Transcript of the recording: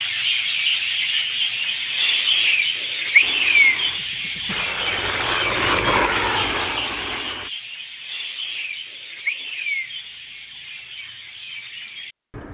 (no speech)